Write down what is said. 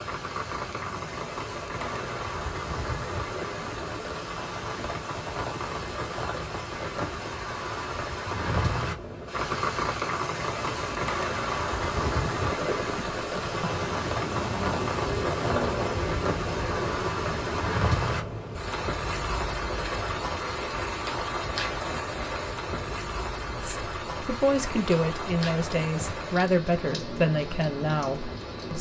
The boys could do it in those days rather better than they can now.